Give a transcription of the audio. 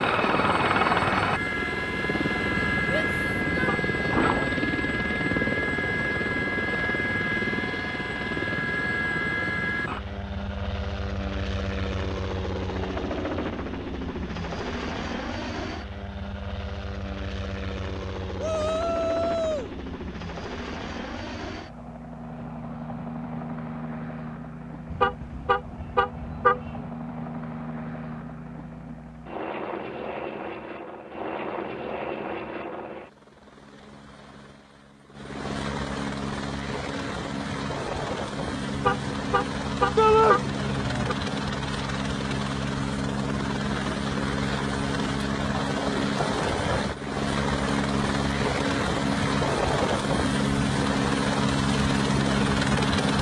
(no speech)